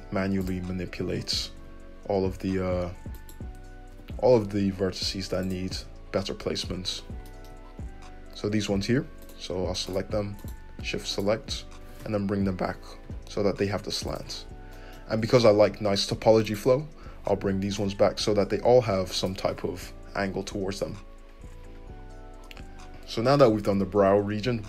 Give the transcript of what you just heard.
manually manipulates all of the vertices that need better placements. So these ones here, so I'll select them, shift select, and then bring them back so that they have the slant. And because I like nice topology flow, I'll bring these ones back so that they all have some type of angle towards them. So now that we've done the brow region,